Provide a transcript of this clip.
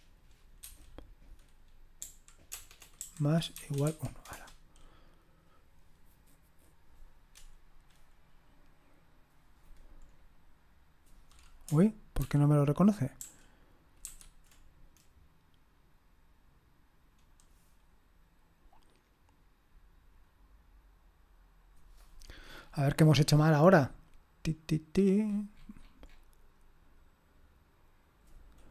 más igual 1. Ahora. Uy, ¿por qué no me lo reconoce? A ver qué hemos hecho mal ahora.